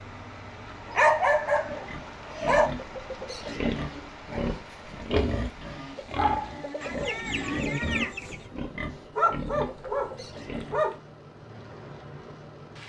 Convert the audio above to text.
(no speech)